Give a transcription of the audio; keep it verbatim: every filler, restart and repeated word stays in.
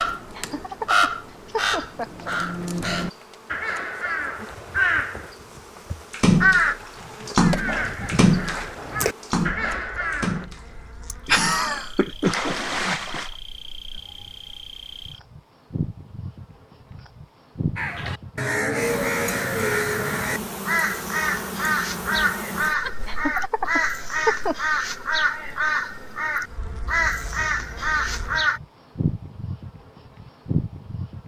(no speech)